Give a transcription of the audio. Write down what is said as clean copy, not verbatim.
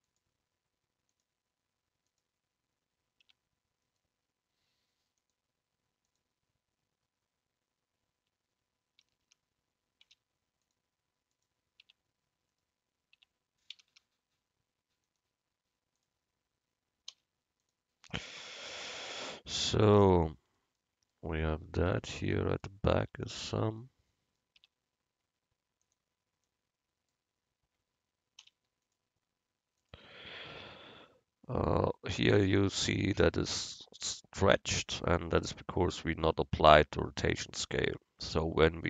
So we have that here at the back as sum. Here you see that is stretched, and that is because we not applied the rotation scale. So when